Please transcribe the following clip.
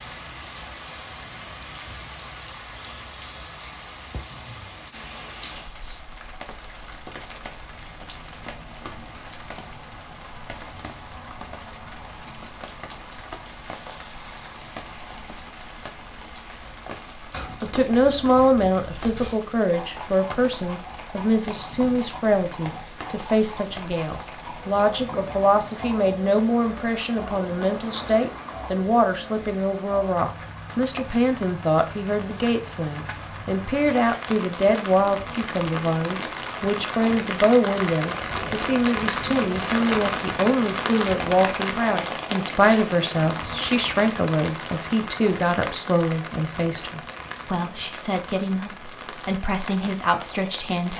It took no small amount of physical courage for a person of Mrs. Toomey's frailty to face such a gale. Logic or philosophy made no more impression upon the mental state than water slipping over a rock. Mr. Pantin thought he heard the gate slam, and peered out through the dead wild cucumber vines which framed the bow window to see Mrs. Toomey hanging up the only singlet walking proud. In spite of herself, she shrank a little as he too got up slowly and faced her. "Well," she said, getting up and pressing his outstretched hand